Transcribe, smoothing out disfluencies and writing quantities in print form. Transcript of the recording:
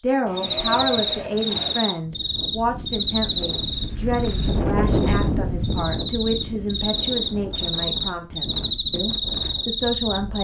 Darrell, powerless to aid his friend, watched intently, dreading some rash act on his part to which his impetuous nature might prompt him. The social umpire